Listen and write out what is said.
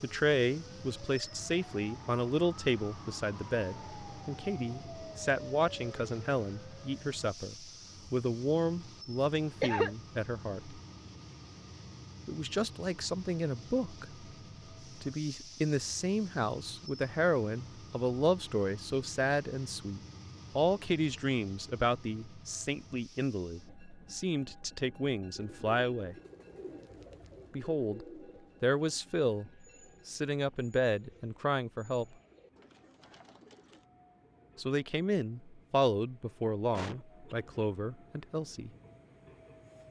The tray was placed safely on a little table beside the bed, and Katie sat watching Cousin Helen eat her supper with a warm, loving feeling at her heart. It was just like something in a book, to be in the same house with the heroine of a love story so sad and sweet. All Katie's dreams about the saintly invalid seemed to take wings and fly away. Behold, there was Phil, sitting up in bed and crying for help. So they came in, followed before long by Clover and Elsie.